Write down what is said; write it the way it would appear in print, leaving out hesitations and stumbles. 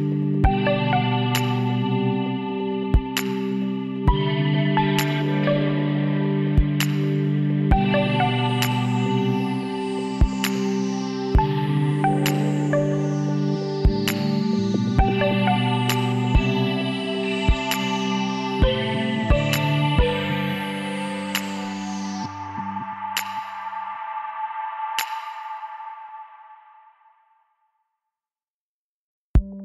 (no speech)